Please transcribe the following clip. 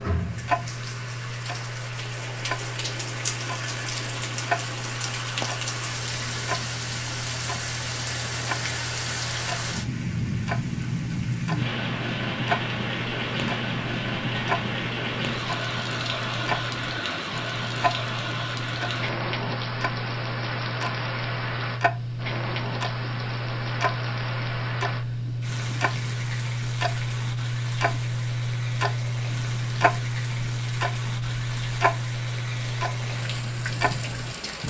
(no speech)